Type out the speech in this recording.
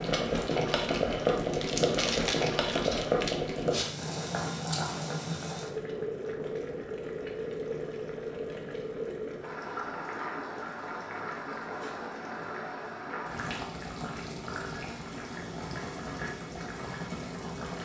(no speech)